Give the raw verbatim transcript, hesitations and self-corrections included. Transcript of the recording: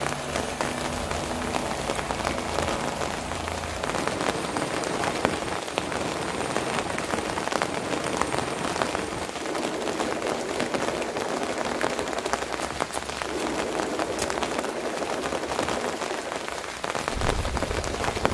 (no speech)